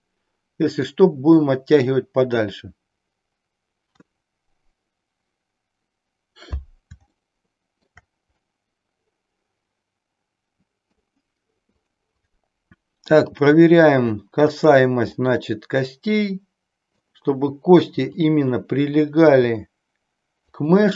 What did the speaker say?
Если что, будем оттягивать подальше. Так, проверяем касаемость, значит, костей, чтобы кости именно прилегали к мешу.